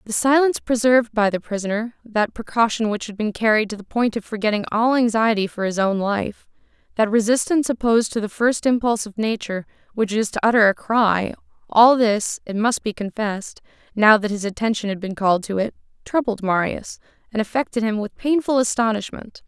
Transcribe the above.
The silence preserved by the prisoner, that precaution which had been carried to the point of forgetting all anxiety for his own life, that resistance opposed to the first impulse of nature, which is to utter a cry, all this, it must be confessed, now that his attention had been called to it, troubled Marius, and affected him with painful astonishment.